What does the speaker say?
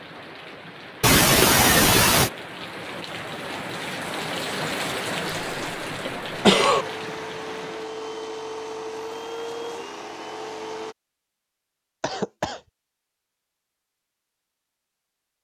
(no speech)